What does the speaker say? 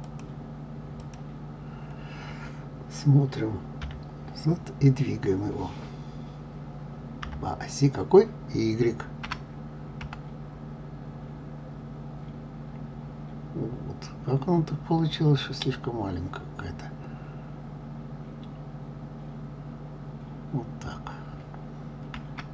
Смотрим назад и двигаем его по оси какой? Y. Вот. Как оно так получилось, что слишком маленькая какая-то. Вот так.